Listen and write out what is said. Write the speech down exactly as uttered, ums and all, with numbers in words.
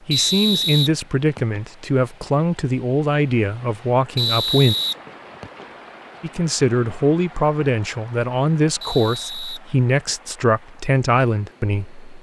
He seems in this predicament to have clung to the old idea of walking upwind. He considered wholly providential that on this course he next struck Tent Island.